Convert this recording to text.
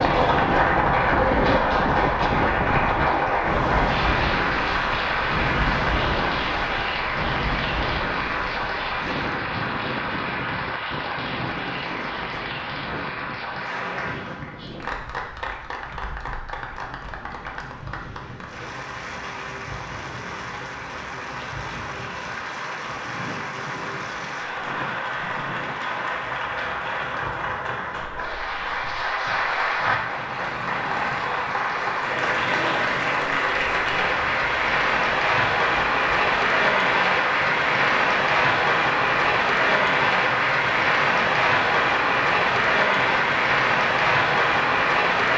(no speech)